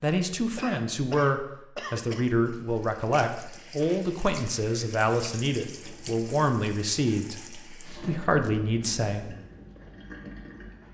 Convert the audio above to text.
that his two friends, who were, as the reader will recollect, old acquaintances of Alice and Edith, were warmly received, we hardly need say.